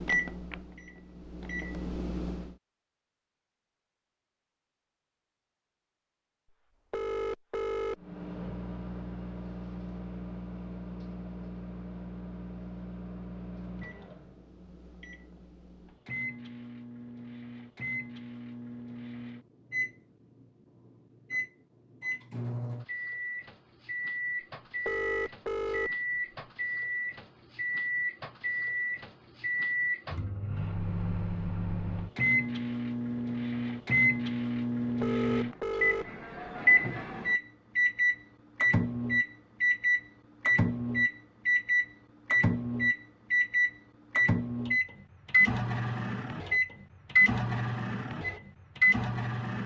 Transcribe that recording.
(no speech)